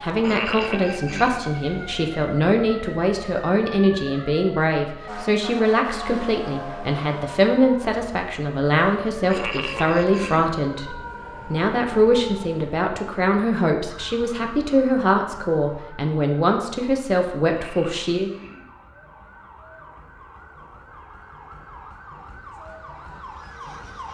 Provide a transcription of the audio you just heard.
Having that confidence and trust in him, she felt no need to waste her own energy in being brave, so she relaxed completely and had the feminine satisfaction of allowing herself to be thoroughly frightened. Now that fruition seemed about to crown her hopes, she was happy to her heart's core, and when once to herself wept for sheer